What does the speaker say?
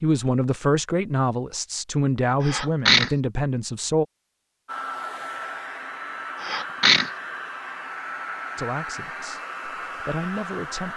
He was one of the first great novelists to endow his women with independence of soul. Accidents that I never attempted.